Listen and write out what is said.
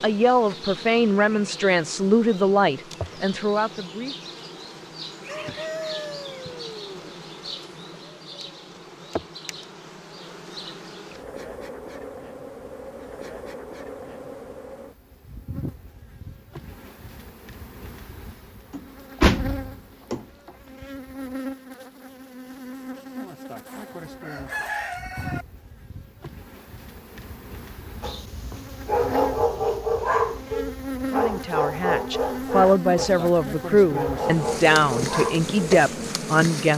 A yell of profane remonstrance saluted the light, and throughout the brief... tower hatch, followed by several of the crew, and down to inky depths unguessed.